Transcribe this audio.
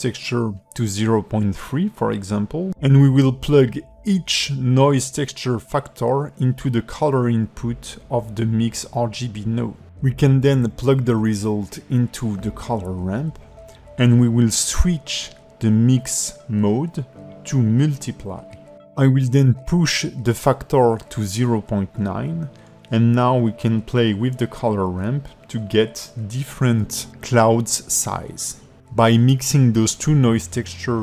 texture to 0.3, for example, and we will plug each noise texture factor into the color input of the mix RGB node. We can then plug the result into the color ramp, and we will switch the mix mode to multiply. I will then push the factor to 0.9, and now we can play with the color ramp to get different clouds size. By mixing those two noise textures